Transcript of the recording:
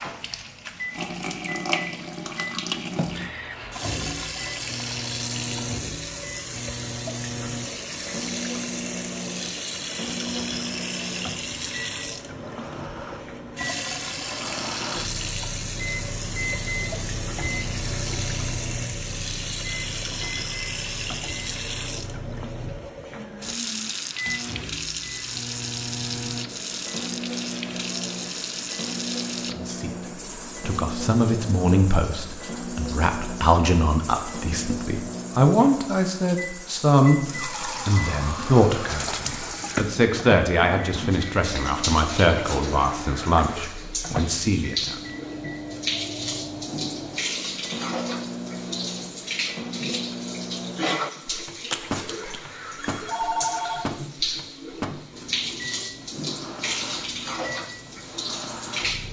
Took off some of its morning post and wrapped Algernon up decently. "I want," I said, "some," and then thought occurred to me. At 6:30 I had just finished dressing after my third cold bath since lunch, when Celia turned.